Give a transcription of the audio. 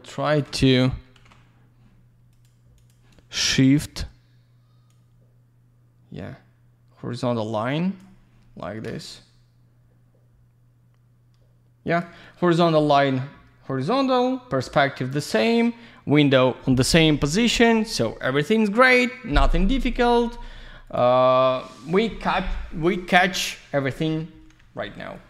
try to shift, horizontal line like this. Horizontal line, horizontal, perspective the same, window on the same position, so everything's great, nothing difficult. We catch everything right now.